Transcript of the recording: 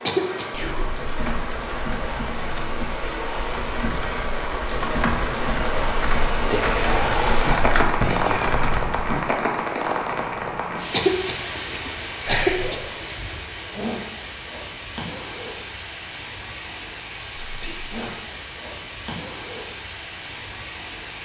(no speech)